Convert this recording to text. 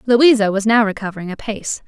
Louisa was now recovering apace.